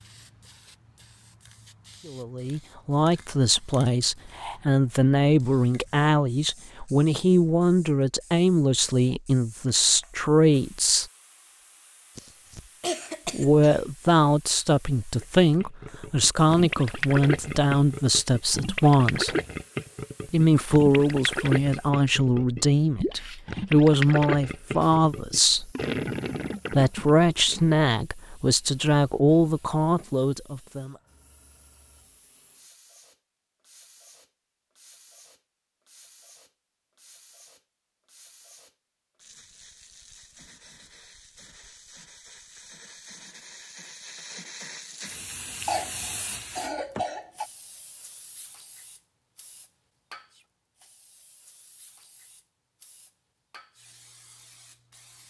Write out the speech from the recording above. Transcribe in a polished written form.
Particularly liked this place and the neighboring alleys when he wandered aimlessly in the streets, without stopping to think. Raskolnikov went down the steps at once. Give me 4 rubles for it, I shall redeem it. It was my father's. That wretched nag was to drag all the cartload of them.